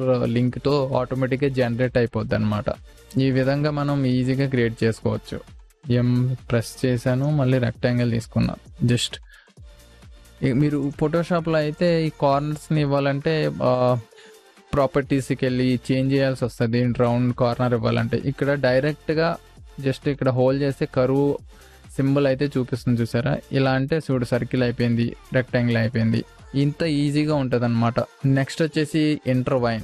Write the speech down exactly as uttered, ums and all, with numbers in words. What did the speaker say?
లింక్తో ఆటోమేటిక్గా జనరేట్ అయిపోద్ది అనమాట. ఈ విధంగా మనం ఈజీగా క్రియేట్ చేసుకోవచ్చు. ఎం ప్రెస్ చేశాను, మళ్ళీ రెక్టాంగిల్ తీసుకున్నాను. జస్ట్ మీరు ఫోటోషాప్లో అయితే ఈ కార్నర్స్ని ఇవ్వాలంటే ప్రాపర్టీస్కి వెళ్ళి చేంజ్ చేయాల్సి వస్తుంది. రౌండ్ కార్నర్ ఇవ్వాలంటే ఇక్కడ డైరెక్ట్గా జస్ట్ ఇక్కడ హోల్ చేస్తే కరువు సింబల్ అయితే చూపిస్తుంది చూసారా. ఇలా అంటే చూడు సర్కిల్ అయిపోయింది, రెక్టాంగిల్ అయిపోయింది. ఇంత ఈజీగా ఉంటుంది అనమాట. నెక్స్ట్ వచ్చేసి ఇంటర్వైన్.